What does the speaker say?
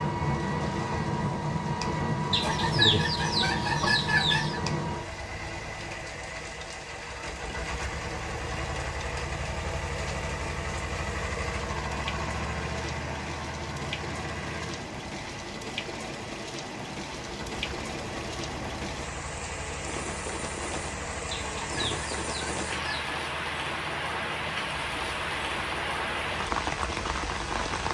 (no speech)